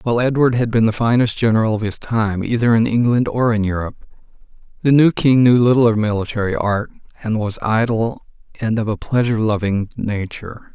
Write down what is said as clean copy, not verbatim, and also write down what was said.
while Edward had been the finest general of his time, either in England or in Europe. The new king knew little of military art and was idle and of a pleasure-loving nature.